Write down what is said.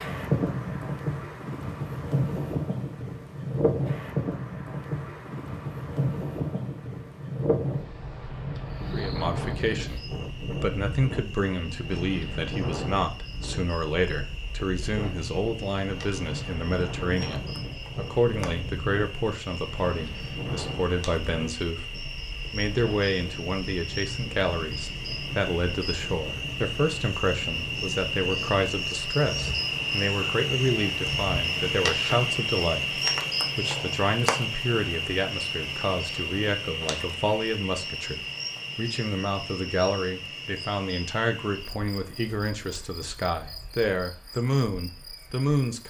Modification, but nothing could bring him to believe that he was not, sooner or later, to resume his old line of business in the Mediterranean. Accordingly, the greater portion of the party, escorted by Ben Zoof, made their way into one of the adjacent galleries that led to the shore. Their first impression was that they were cries of distress, and they were greatly relieved to find that there were shouts of delight, which the dryness and purity of the atmosphere caused to re-echo like a volley of musketry. Reaching the mouth of the gallery, they found the entire group pointing with eager interest to the sky. There, the moon's